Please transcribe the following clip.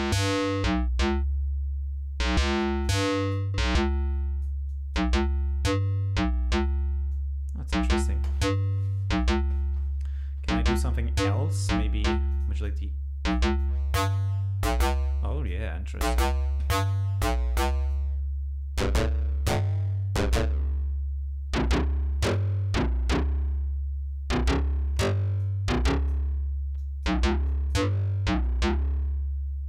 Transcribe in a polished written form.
That's interesting. Can I do something else? Maybe modulate the... Oh yeah, interesting.